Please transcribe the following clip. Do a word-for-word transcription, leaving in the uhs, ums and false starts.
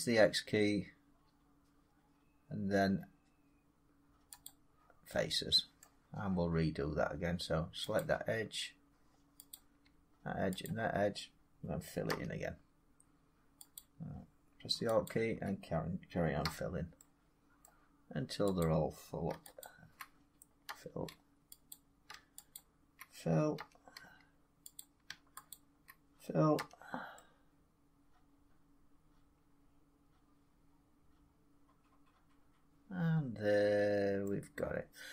the X key, and then faces, and we'll redo that again. So select that edge, that edge, and that edge, and then fill it in again. Uh, press the Alt key and carry, carry on filling until they're all full. Fill, fill, fill. And there we've got it.